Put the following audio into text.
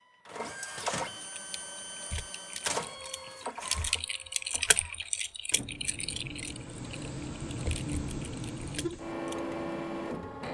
(no speech)